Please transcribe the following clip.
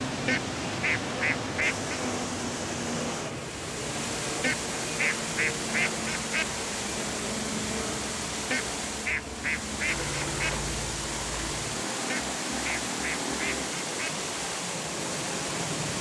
(no speech)